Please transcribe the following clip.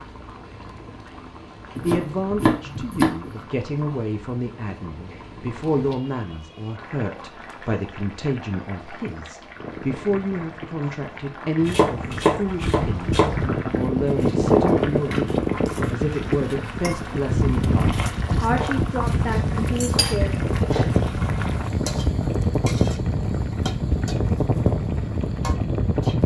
The advantage to you of getting away from the Admiral before your manners are hurt by the contagion of his, before you have contracted any of his foolish opinions, or learned to sit up in your duty as if it were the best blessing of life. Archie flopped back into his chair.